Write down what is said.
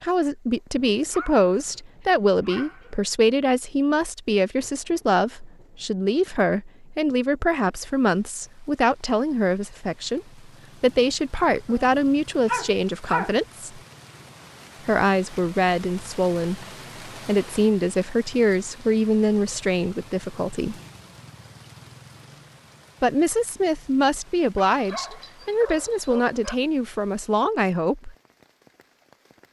How is it to be supposed that Willoughby, persuaded as he must be of your sister's love, should leave her, and leave her perhaps for months, without telling her of his affection? That they should part without a mutual exchange of confidence? Her eyes were red and swollen, and it seemed as if her tears were even then restrained with difficulty. But Mrs. Smith must be obliged, and your business will not detain you from us long, I hope.